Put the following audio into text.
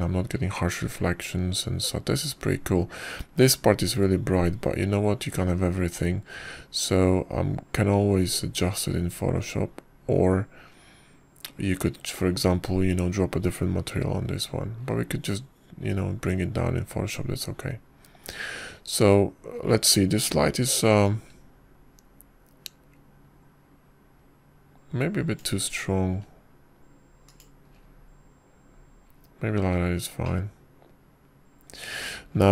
I'm not getting harsh reflections, and so this is pretty cool. This part is really bright, but you know what, you can't have everything, so can always adjust it in Photoshop, or you could, for example, you know, drop a different material on this one, but we could just, you know, bring it down in Photoshop. That's okay. So let's see, this light is maybe a bit too strong. Maybe like that is fine. Now